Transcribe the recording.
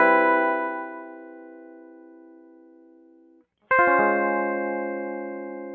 (no speech)